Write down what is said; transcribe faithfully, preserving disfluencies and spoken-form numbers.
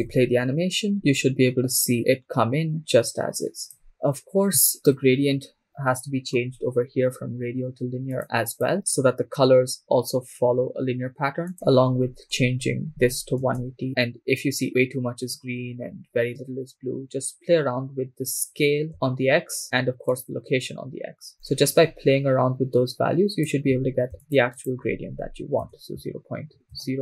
you play the animation, you should be able to see it come in just as is. Of course, the gradient has to be changed over here from radial to linear as well, so that the colors also follow a linear pattern, along with changing this to one eighty. And if you see way too much is green and very little is blue, just play around with the scale on the X and of course the location on the X. So just by playing around with those values, you should be able to get the actual gradient that you want. So zero point zero